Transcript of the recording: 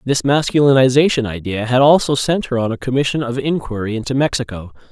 This masculinization idea had also sent her on a commission of inquiry into Mexico,